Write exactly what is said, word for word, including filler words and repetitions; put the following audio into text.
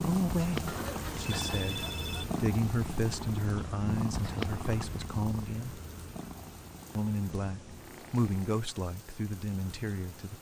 Go away, she said, digging her fist into her eyes until her face was calm again. A woman in black, moving ghost-like through the dim interior to the